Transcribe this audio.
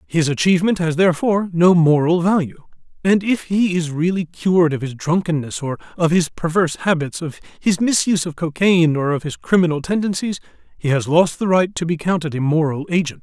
His achievement has therefore no moral value. And if he is really cured of his drunkenness or of his perverse habits, of his misuse of cocaine or of his criminal tendencies, he has lost the right to be counted a moral agent.